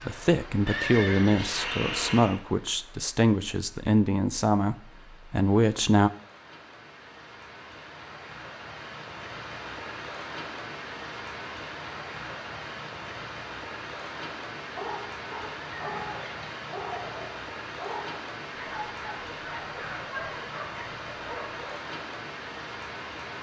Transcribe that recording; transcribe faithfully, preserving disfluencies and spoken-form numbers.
A thick and peculiar mist or smoke which distinguishes the Indian summer, and which now